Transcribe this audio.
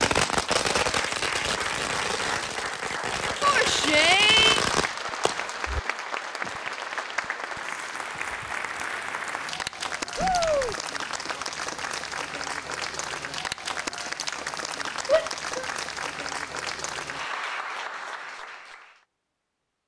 Poor Shane. Woo.